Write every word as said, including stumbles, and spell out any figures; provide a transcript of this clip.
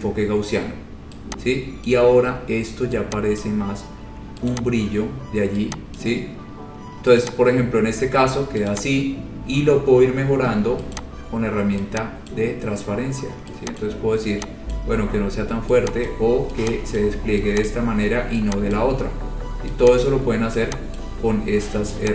enfoque gaussiano, ¿sí? Y ahora esto ya parece más un brillo de allí, ¿sí? Entonces, por ejemplo, en este caso queda así y lo puedo ir mejorando con la herramienta de transparencia, ¿sí? Entonces puedo decir, bueno, que no sea tan fuerte o que se despliegue de esta manera y no de la otra. Y todo eso lo pueden hacer con estas herramientas.